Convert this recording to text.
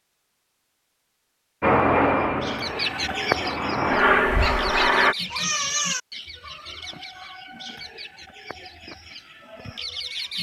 (no speech)